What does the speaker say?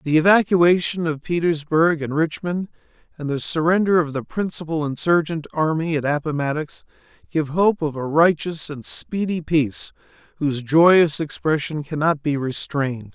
The evacuation of Petersburg and Richmond and the surrender of the principal insurgent army at Appomattox give hope of a righteous and speedy peace whose joyous expression cannot be restrained.